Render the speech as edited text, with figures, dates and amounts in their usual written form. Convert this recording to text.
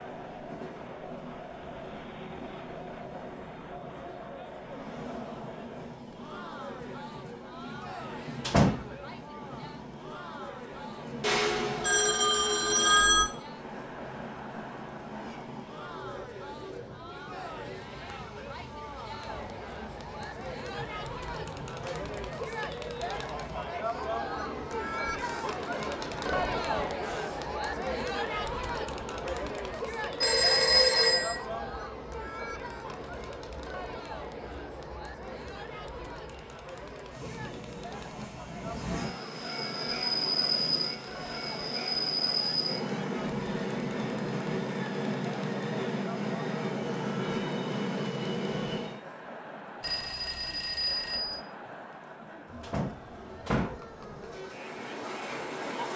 (no speech)